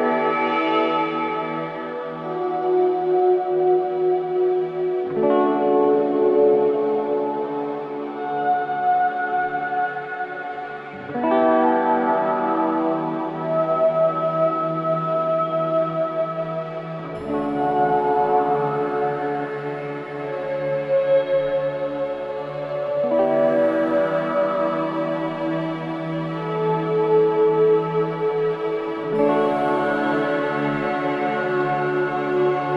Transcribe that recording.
(no speech)